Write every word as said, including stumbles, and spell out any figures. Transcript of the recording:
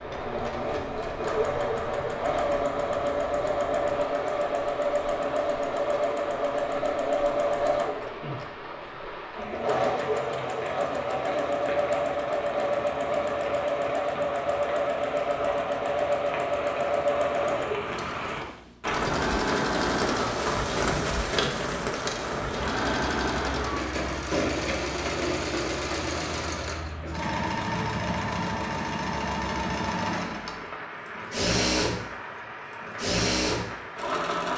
(no speech)